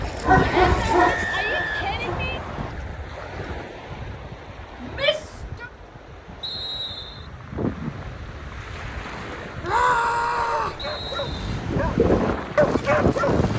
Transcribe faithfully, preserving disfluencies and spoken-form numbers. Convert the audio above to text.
Are you kidding me? Mister